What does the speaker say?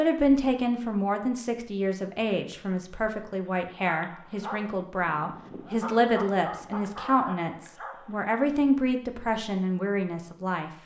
would have been taken for more than 60 years of age from his perfectly white hair, his wrinkled brow, his livid lips, and his countenance, where everything breathed depression and weariness of life.